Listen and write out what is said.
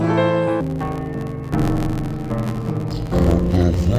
(no speech)